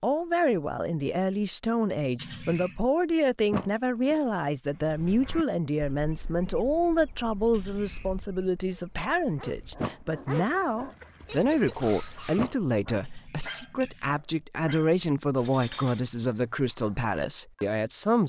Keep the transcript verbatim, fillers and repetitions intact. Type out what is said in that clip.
all very well in the early Stone Age, when the poor dear things never realized that their mutual endearments meant all the troubles and responsibilities of parentage. But now... Then I recall, a little later, a secret abject adoration for the white goddesses of the Crystal Palace. I had some